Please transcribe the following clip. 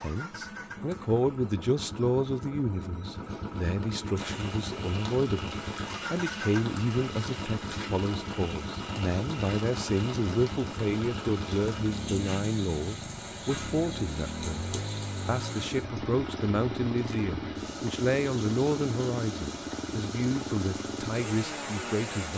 Hence, in accord with the just laws of the universe, their destruction was unavoidable, and it came even as effect follows cause. Men, by their sins and wilful failure to observe his benign laws, were thwarting that purpose. As the ship approached the mountain Nizir, which lay on the northern horizon, as viewed from the Tigris Euphrates